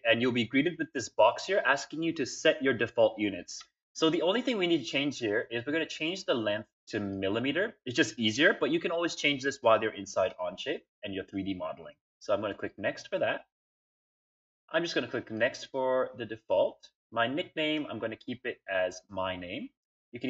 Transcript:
and you'll be greeted with this box here asking you to set your default units. So the only thing we need to change here is we're going to change the length to millimeter. It's just easier, but you can always change this while you're inside Onshape and your 3D modeling. So I'm going to click next for that. I'm just going to click next for the default. My nickname, I'm going to keep it as my name. You can